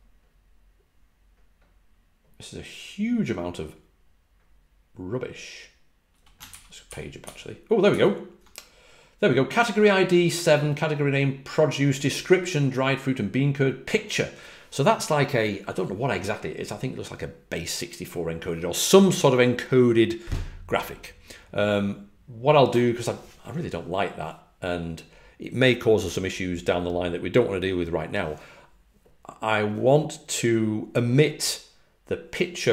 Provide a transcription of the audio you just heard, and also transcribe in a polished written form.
This is a huge amount of rubbish. Let's page up actually. Oh, there we go. There we go. Category ID 7, category name, produce, description, dried fruit and bean curd, picture. So that's like a, I don't know what exactly it is. I think it looks like a base 64 encoded or some sort of encoded graphic. What I'll do, because I really don't like that, and it may cause us some issues down the line that we don't want to deal with right now. I want to omit the picture